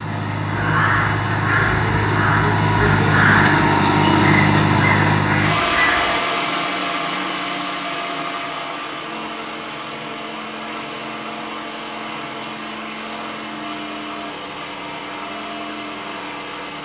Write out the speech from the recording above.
(no speech)